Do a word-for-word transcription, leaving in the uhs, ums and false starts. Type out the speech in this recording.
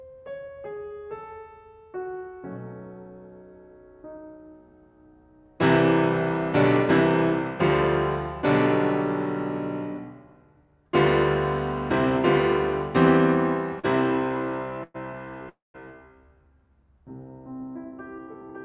(no speech)